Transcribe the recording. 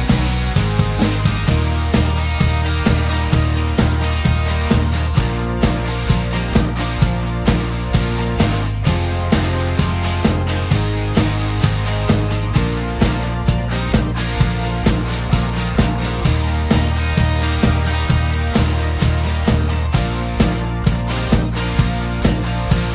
(no speech)